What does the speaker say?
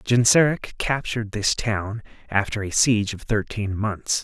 Genseric captured this town after a siege of 13 months.